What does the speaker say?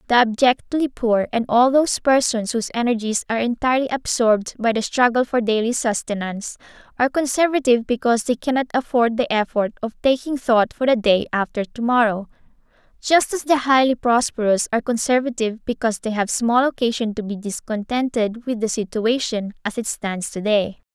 the abjectly poor, and all those persons whose energies are entirely absorbed by the struggle for daily sustenance, are conservative because they cannot afford the effort of taking thought for the day after tomorrow. Just as the highly prosperous are conservative because they have small occasion to be discontented with the situation as it stands today.